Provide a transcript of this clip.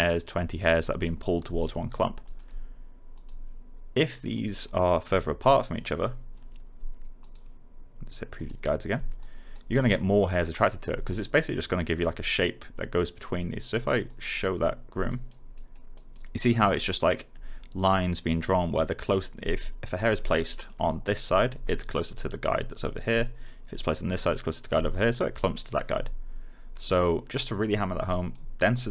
hairs, 20 hairs that are being pulled towards one clump. If these are further apart from each other, let's hit preview guides again, you're going to get more hairs attracted to it, because it's basically just going to give you like a shape that goes between these. So if I show that groom, you see how it's just like lines being drawn where the close, if a hair is placed on this side, it's closer to the guide that's over here. If it's placed on this side, it's closer to the guide over here, so it clumps to that guide. So just to really hammer that home, density